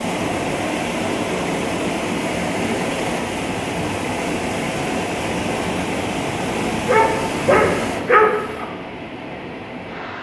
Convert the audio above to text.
(no speech)